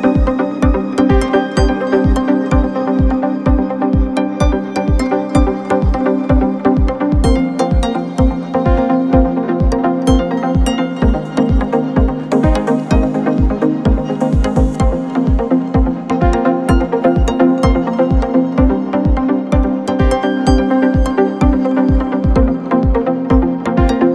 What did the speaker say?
(no speech)